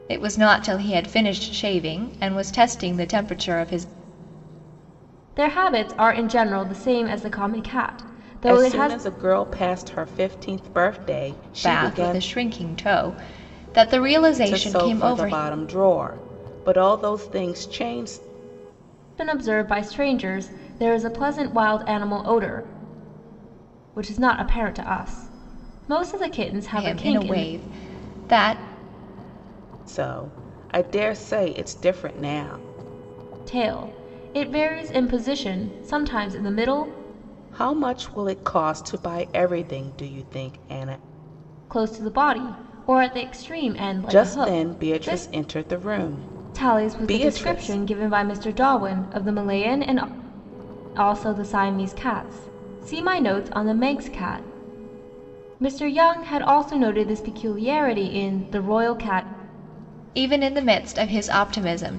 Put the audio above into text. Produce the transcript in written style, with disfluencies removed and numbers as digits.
It was not till he had finished shaving, and was testing the temperature of his Their habits are in general the same as the common cat, though as soon as a girl passed her 15th birthday, she bath began with a shrinking toe, that the realization came over the bottom drawer. But all those things changed. Been observed by strangers, there is a pleasant wild animal odor, which is not apparent to us. Most of the kittens have a kink in a wave that. So, I dare say it's different now. Tail. It varies in position, sometimes in the middle. How much will it cost to buy everything, do you think, Anna? Close to the body, or at the extreme end like Just a hook. Then, Beatrice entered the room. Tallies with the description given by Mr. Darwin of the Malayan and also the Siamese cats. See my notes on the Manx cat. Mr. Young had also noted this peculiarity in the royal cat. Even in the midst of his optimism,